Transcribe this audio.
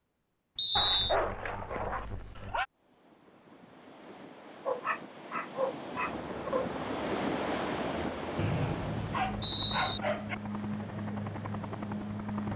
(no speech)